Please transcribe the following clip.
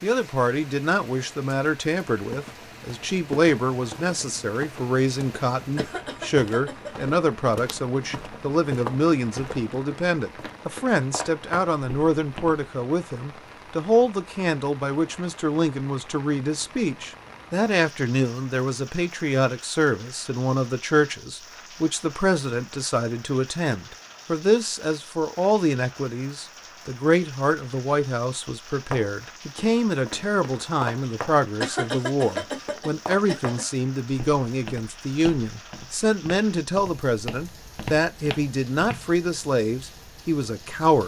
The other party did not wish the matter tampered with, as cheap labor was necessary for raising cotton, sugar, and other products on which the living of millions of people depended. A friend stepped out on the northern portico with him to hold the candle by which Mr. Lincoln was to read his speech. That afternoon there was a patriotic service in one of the churches, which the President decided to attend. For this, as for all the inequities, the great heart of the White House was prepared. It came at a terrible time in the progress of the war, when everything seemed to be going against the Union. It sent men to tell the President that if he did not free the slaves, he was a coward.